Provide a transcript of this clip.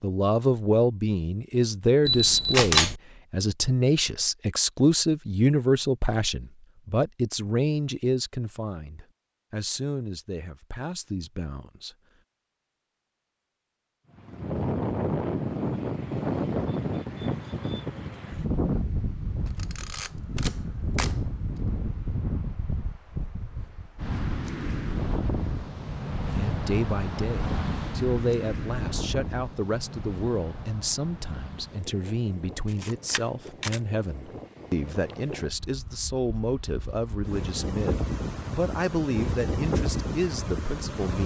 The love of well-being is there displayed as a tenacious, exclusive, universal passion, but its range is confined. As soon as they have passed these bounds, day by day, till they at last shut out the rest of the world and sometimes intervene between itself and heaven. I believe that interest is the sole motive of religious men, but I believe that interest is the principal means